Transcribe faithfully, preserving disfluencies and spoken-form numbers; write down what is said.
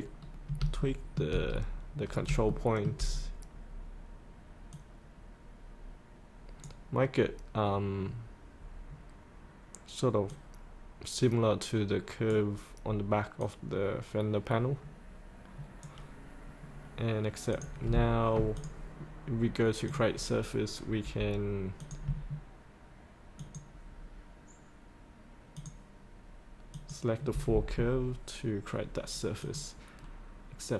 tweak the the control points. Make it um, sort of similar to the curve on the back of the fender panel. And except now, if we go to create surface, we can select the four curve to create that surface. Except